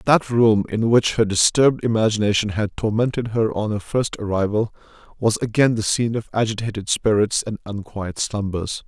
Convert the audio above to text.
That room in which her disturbed imagination had tormented her on her first arrival was again the scene of agitated spirits and unquiet slumbers.